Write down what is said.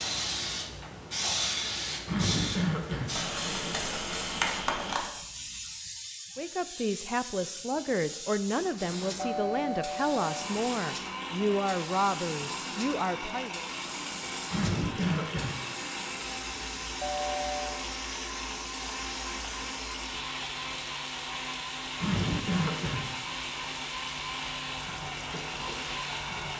Wake up these hapless sluggards, or none of them will see the land of Hellas more. You are robbers, you are pirates.